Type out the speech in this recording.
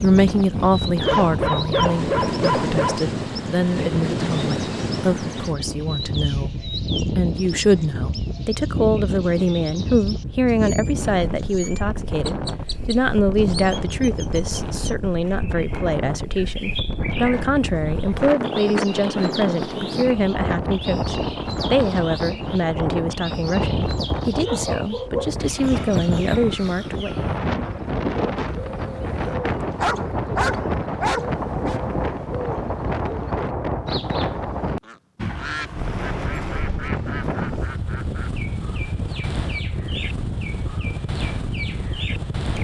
"You're making it awfully hard for me, honey," he protested, then admitted calmly, "Of course you want to know. And you should know." They took hold of the worthy man, who, hearing on every side that he was intoxicated, did not in the least doubt the truth of this certainly not very polite assertion, but on the contrary implored the ladies and gentlemen present to procure him a hackney coach. They, however, imagined he was talking Russian. He did so, but just as he was going, the others remarked, "Wait."